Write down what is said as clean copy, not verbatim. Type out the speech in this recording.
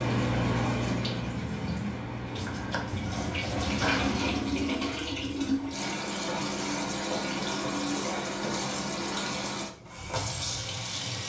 (no speech)